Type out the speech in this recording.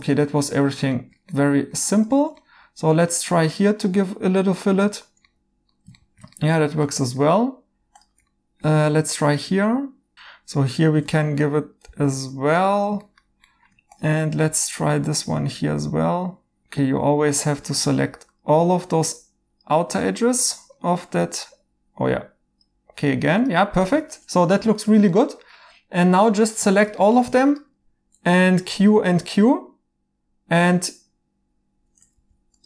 Okay, that was everything very simple. So let's try here to give a little fillet. Yeah, that works as well. Let's try here. So here we can give it as well. And let's try this one here as well. Okay, you always have to select all of those outer edges of that. Oh yeah. Okay, again. Yeah, perfect. So that looks really good. And now just select all of them and Q and Q. And